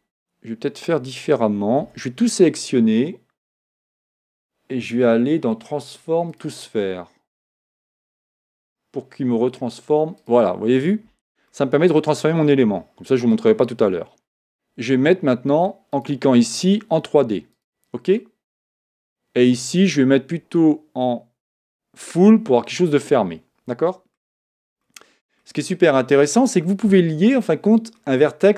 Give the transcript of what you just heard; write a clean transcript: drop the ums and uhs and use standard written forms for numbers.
je vais peut-être faire différemment. Je vais tout sélectionner et je vais aller dans Transform to Sphere pour qu'il me retransforme. Voilà, vous avez vu? Ça me permet de retransformer mon élément. Comme ça, je ne vous montrerai pas tout à l'heure. Je vais mettre maintenant, en cliquant ici, en 3D. OK? Et ici, je vais mettre plutôt en full pour avoir quelque chose de fermé. D'accord? Ce qui est super intéressant, c'est que vous pouvez lier, en fin de compte, un vertex